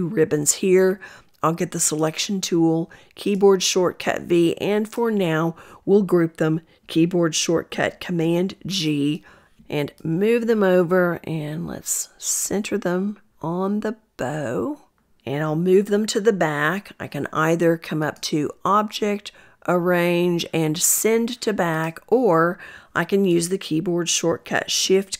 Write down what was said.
ribbons here. I'll get the selection tool, keyboard shortcut V, and for now, we'll group them keyboard shortcut Command G and move them over, and let's center them on the bow. And I'll move them to the back. I can either come up to Object, Arrange, and Send to Back, or I can use the keyboard shortcut Shift